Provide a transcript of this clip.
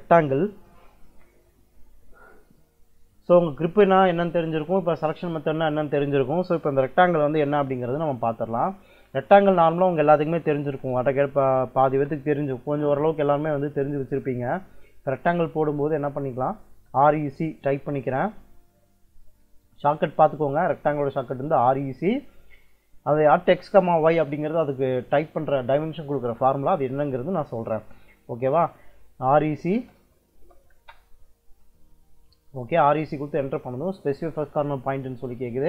rectangle. So grip என்னன்னு தெரிஞ்சிருக்கும். இப்போ செலக்ஷன் மெத்தட்னா என்னன்னு தெரிஞ்சிருக்கும். சோ இப்போ இந்த ரெக்டாங்கிள் வந்து என்ன அப்படிங்கறது நம்ம பார்த்தறலாம். ரெக்டாங்கிள் நார்மலா உங்க எல்லாத்துக்குமே தெரிஞ்சிருக்கும். பாதி பேருக்கு தெரிஞ்சிருக்கும். கொஞ்சம் ஓரளவுக்கு எல்லாரும் வந்து தெரிஞ்சு வச்சிருப்பீங்க. ரெக்டாங்கிள் போடும்போது என்ன பண்ணிக்கலாம்? REC டைப் பண்ணிக்கிறேன். ஷார்ட்கட் பாத்துக்கோங்க. ரெக்டாங்கிளோட ஷார்ட்கட் வந்து REC. அது x, y அப்படிங்கிறது அதுக்கு டைப் பண்ற டைமென்ஷன் கொடுக்குற ஃபார்முலா அது என்னங்கிறது நான் சொல்றேன். ஓகேவா? REC ஓகே REC கொடுத்து என்டர் பண்ணனும். ஸ்பெசிஃபை ஃபர்ஸ்ட் கார்னர் பாயிண்ட் னு சொல்லி கேக்குது.